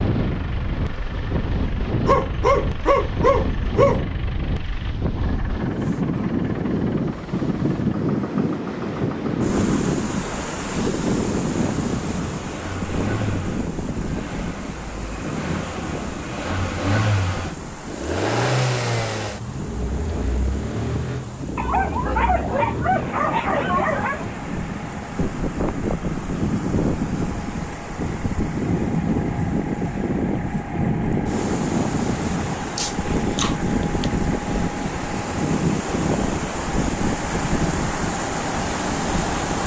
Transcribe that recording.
(no speech)